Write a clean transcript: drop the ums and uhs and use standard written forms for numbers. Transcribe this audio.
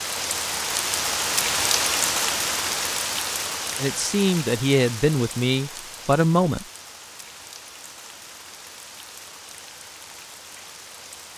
And it seemed that he had been with me but a moment.